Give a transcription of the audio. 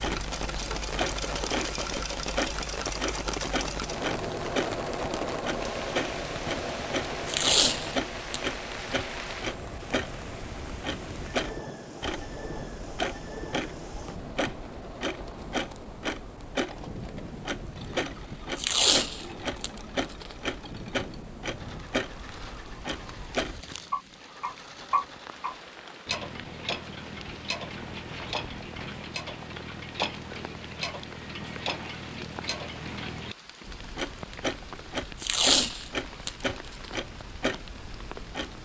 (no speech)